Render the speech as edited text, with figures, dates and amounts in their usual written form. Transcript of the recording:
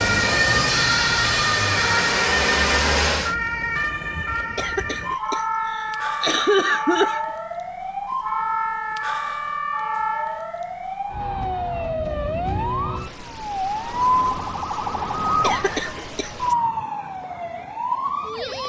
(no speech)